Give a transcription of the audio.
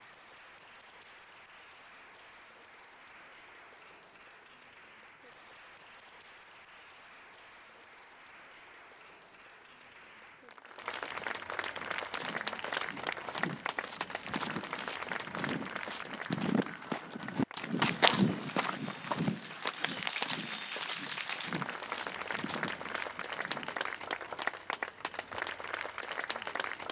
(no speech)